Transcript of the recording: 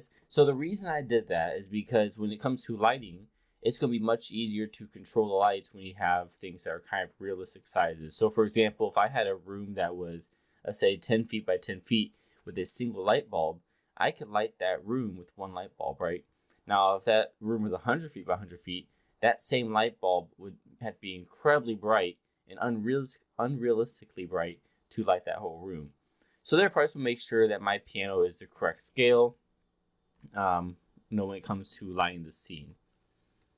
So the reason I did that is because when it comes to lighting, it's going to be much easier to control the lights when you have things that are kind of realistic sizes. So for example, if I had a room that was, let's say 10 feet by 10 feet with a single light bulb, I could light that room with one light bulb, right? Now, if that room was 100 feet by 100 feet, that same light bulb would have to be incredibly bright and unrealistically bright to light that whole room. So therefore, I just want to make sure that my piano is the correct scale, when it comes to lighting the scene.